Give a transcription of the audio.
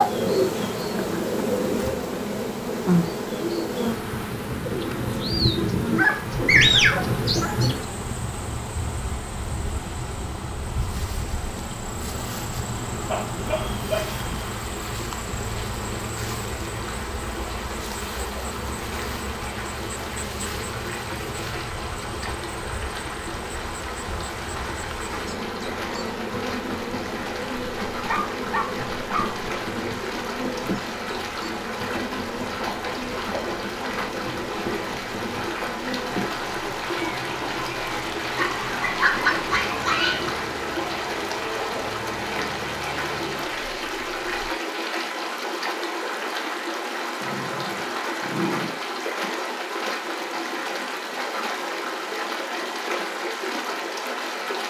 (no speech)